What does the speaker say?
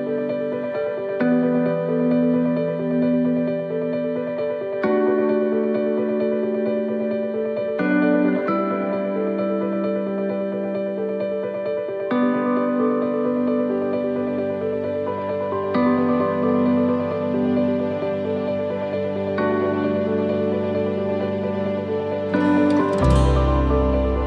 (no speech)